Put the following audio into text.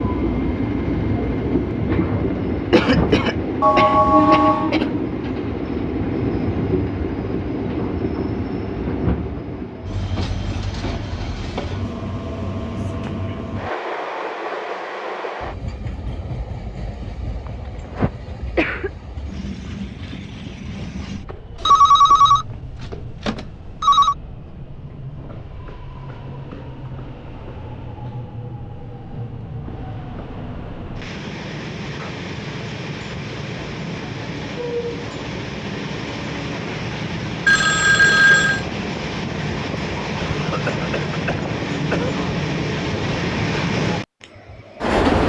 (no speech)